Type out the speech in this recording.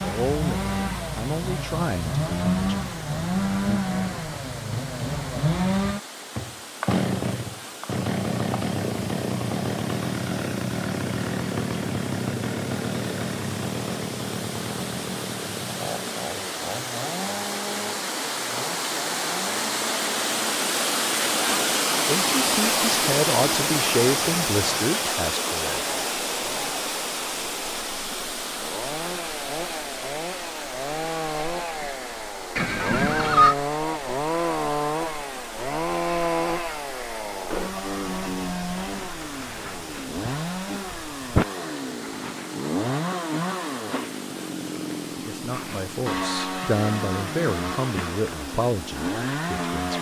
Oh no, I'm only trying to become a champion. Don't you think his head ought to be shaved and blistered? Asked Hooray. If not by force, done by a very humbly written apology, which